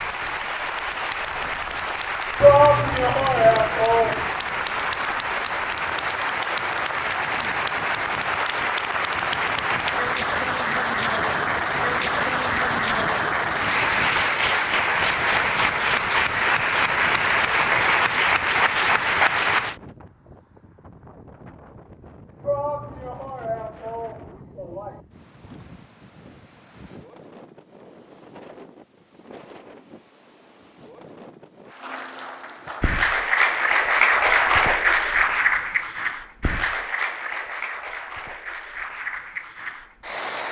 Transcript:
(no speech)